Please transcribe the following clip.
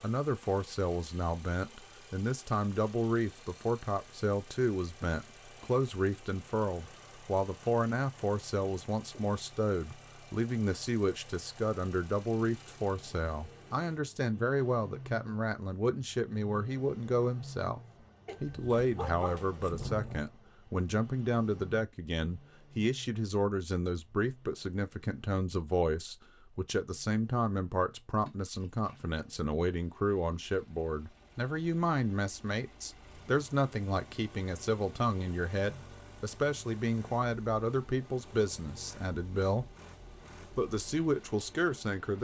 Another foresail was now bent, and this time double reefed. The foretopsail too was bent, close reefed and furled, while the fore and aft foresail was once more stowed, leaving the Sea Witch to scud under double reefed foresail. I understand very well that Captain Rattlin wouldn't ship me where he wouldn't go himself. He delayed, however, but a second. When jumping down to the deck again, he issued his orders in those brief but significant tones of voice, which at the same time imparts promptness and confidence in a waiting crew on shipboard. "Never you mind, messmates. There's nothing like keeping a civil tongue in your head, especially being quiet about other people's business," added Bill. "But the Sea Witch will scarce anchor